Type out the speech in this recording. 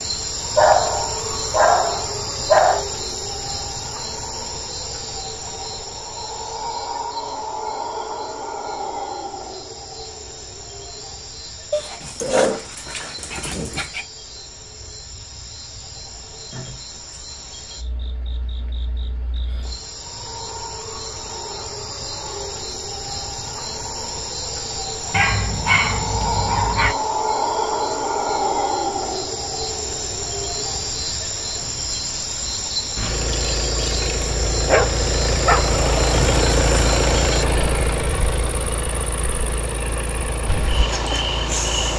(no speech)